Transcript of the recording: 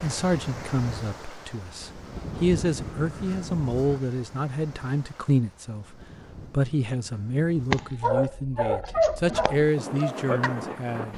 The sergeant comes up to us. He is as earthy as a mole that has not had time to clean itself, but he has a merry look of youth and gaiety. Such air as these Germans had